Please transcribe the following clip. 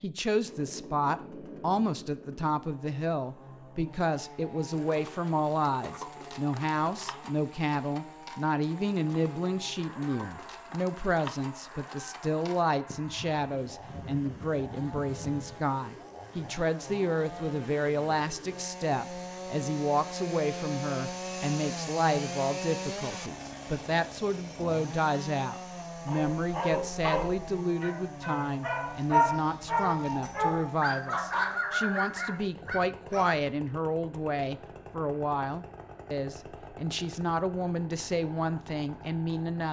He chose this spot almost at the top of the hill because it was away from all eyes. No house, no cattle, not even a nibbling sheep near. No presence but the still lights and shadows and the great embracing sky. He treads the earth with a very elastic step as he walks away from her and makes light of all difficulties. But that sort of glow dies out. Memory gets sadly diluted with time and is not strong enough to revive us. She wants to be quite quiet in her old way for a while, and she's not a woman to say one thing and mean another.